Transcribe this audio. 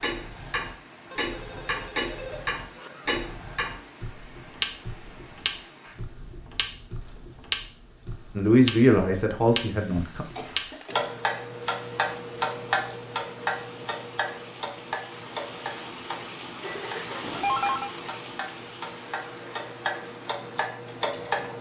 Louise realized that Halsey had not come.